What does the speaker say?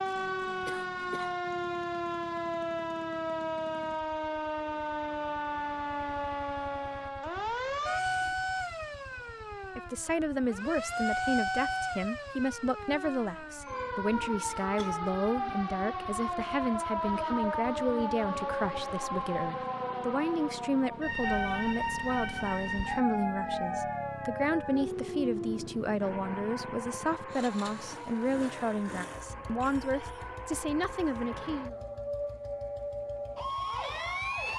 If the sight of them is worse than the pain of death to him, he must look nevertheless. The wintry sky was low and dark, as if the heavens had been coming gradually down to crush this wicked earth. The winding streamlet rippled along amidst wildflowers and trembling rushes. The ground beneath the feet of these two idle wanderers was a soft bed of moss and rarely trodden grass. Wandsworth, to say nothing of an occasional